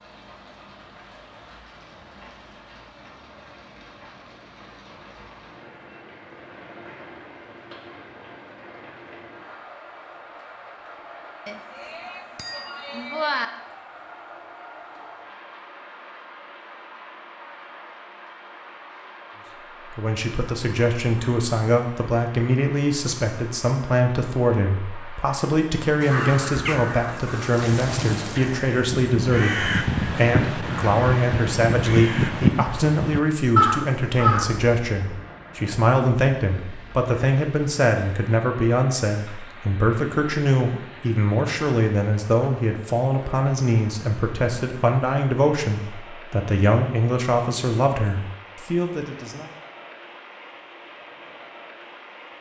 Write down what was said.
Boa. But when she put the suggestion to Usanga, the Black immediately suspected some plan to thwart him, possibly to carry him against his will back to the German masters he had traitorously deserted, and, glowering at her savagely, he obstinately refused to entertain the suggestion. She smiled and thanked him, but the thing had been said and could never be unsaid, and Bertha Kircher knew, even more surely than as though he had fallen upon his knees and protested undying devotion, that the young English officer loved her. Feel that it does not